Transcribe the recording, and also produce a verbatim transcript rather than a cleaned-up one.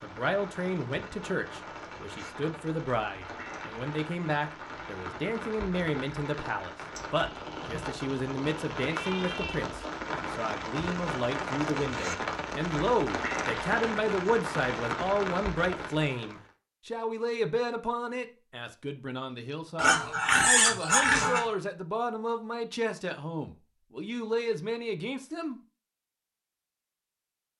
The bridal train went to church, where she stood for the bride, and when they came back, there was dancing and merriment in the palace. But, just as she was in the midst of dancing with the prince, she saw a gleam of light through the window, and lo, the cabin by the woodside was all one bright flame. "Shall we lay a bet upon it?" asked Gudbrand on the hillside. "I have a hundred dollars at the bottom of my chest at home. Will you lay as many against them?"